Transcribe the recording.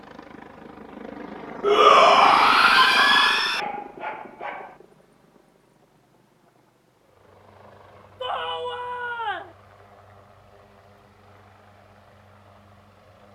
(no speech)